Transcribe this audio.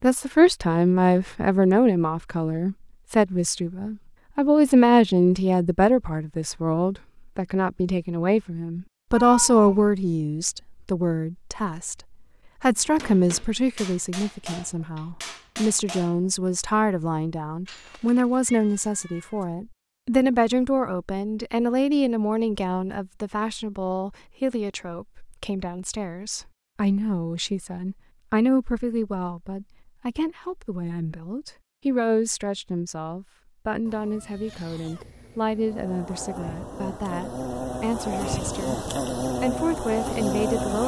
"That's the first time I've ever known him off-color," said Wistuba. "I've always imagined he had the better part of this world that could not be taken away from him." But also a word he used, the word test, had struck him as particularly significant somehow. Mr. Jones was tired of lying down when there was no necessity for it. Then a bedroom door opened, and a lady in a morning gown of the fashionable heliotrope came downstairs. "I know," she said. "I know perfectly well, but I can't help the way I'm built." He rose, stretched himself, buttoned on his heavy coat, and lighted another cigarette. "About that," answered her sister, and forthwith invaded the lower